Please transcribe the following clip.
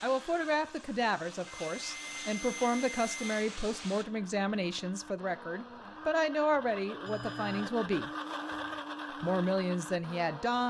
I will photograph the cadavers, of course, and perform the customary post-mortem examinations for the record, but I know already what the findings will be. More millions than he had done.